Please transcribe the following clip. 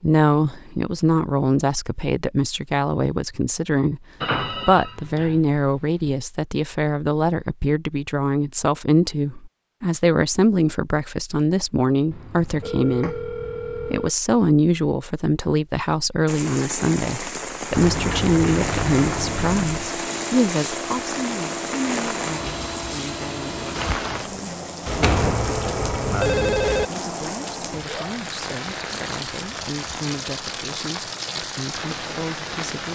No, it was not Roland's escapade that Mr. Galloway was considering, but the very narrow radius that the affair of the letter appeared to be drawing itself into. As they were assembling for breakfast on this morning, Arthur came in. It was so unusual for them to leave the house early on a Sunday that Mr. Channing looked at him with surprise. "He is as awesome as in a tone of deprecation. "Uncomfortable," he disagreed.